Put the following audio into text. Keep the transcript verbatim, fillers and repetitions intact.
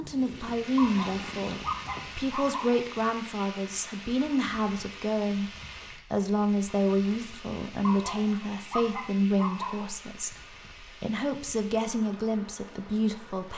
mountain of Pirene, therefore, people's great-grandfathers had been in the habit of going, as long as they were youthful and retained their faith in winged horses, in hopes of getting a glimpse at the beautiful